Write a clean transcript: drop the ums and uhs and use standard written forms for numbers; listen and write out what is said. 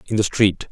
in the street.